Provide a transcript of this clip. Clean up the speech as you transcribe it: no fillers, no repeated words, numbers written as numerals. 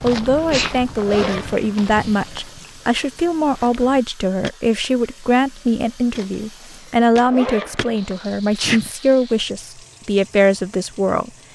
Although I thank the lady for even that much, I should feel more obliged to her if she would grant me an interview and allow me to explain to her my sincere wishes, the affairs of this world,